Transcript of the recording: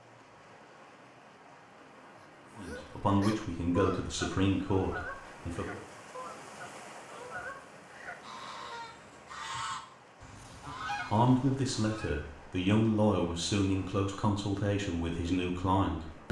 upon which we can go to the Supreme Court. Armed with this letter, the young lawyer was soon in close consultation with his new client.